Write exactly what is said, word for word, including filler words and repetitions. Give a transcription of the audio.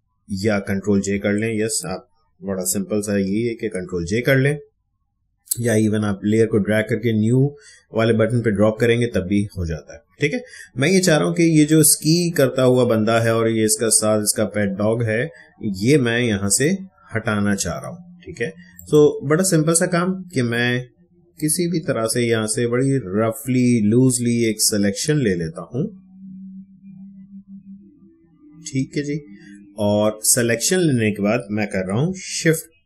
या कंट्रोल जे कर लें। यस, आप बड़ा सिंपल सा यही है कि कंट्रोल जे कर लें, या इवन आप लेयर को ड्रैग करके न्यू वाले बटन पे ड्रॉप करेंगे तब भी हो जाता है। ठीक है, मैं ये चाह रहा हूं कि ये जो स्की करता हुआ बंदा है और ये इसका साथ इसका पेट डॉग है, ये मैं यहां से हटाना चाह रहा हूं। ठीक है, सो बड़ा सिंपल सा काम कि मैं किसी भी तरह से यहां से बड़ी रफली लूजली एक सिलेक्शन ले लेता हूं। ठीक है जी, और सिलेक्शन लेने के बाद मैं कर रहा हूं शिफ्ट